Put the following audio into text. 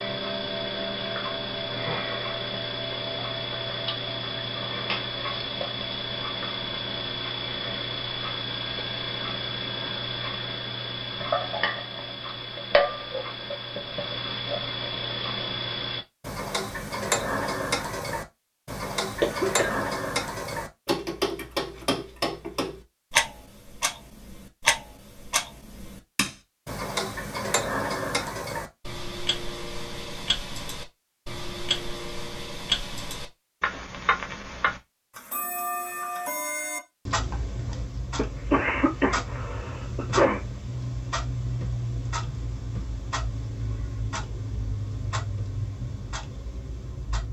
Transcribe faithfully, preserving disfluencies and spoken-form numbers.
(no speech)